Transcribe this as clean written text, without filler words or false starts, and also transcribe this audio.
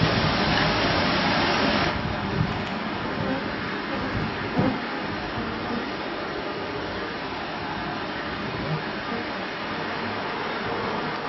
(no speech)